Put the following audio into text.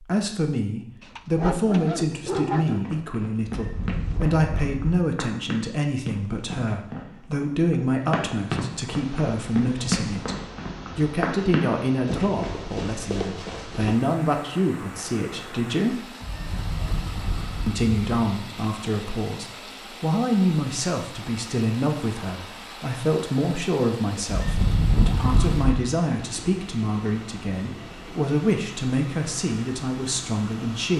As for me, the performance interested me equally little, and I paid no attention to anything but her, though doing my utmost to keep her from noticing it. You kept it in your inner drawer, poor Leslie, where none but you could see it, did you? Continued Aunt after a pause. While I knew myself to be still in love with her, I felt more sure of myself, and part of my desire to speak to Marguerite again was a wish to make her see that I was stronger than she.